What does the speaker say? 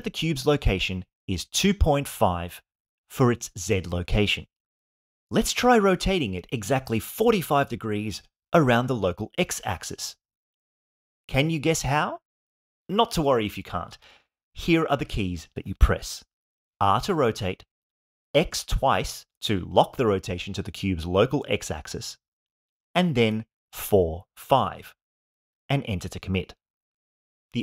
the cube's location is 2.5 for its Z location. Let's try rotating it exactly 45 degrees around the local X-axis. Can you guess how? Not to worry if you can't. Here are the keys that you press. R to rotate, X twice to lock the rotation to the cube's local X-axis, and then 4, 5, and enter to commit. The